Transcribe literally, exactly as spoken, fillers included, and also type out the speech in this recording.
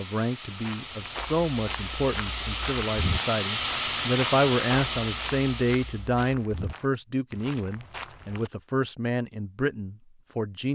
of rank to be of so much importance in civilized society, that if I were asked on the same day to dine with the first duke in England, and with the first man in Britain for genius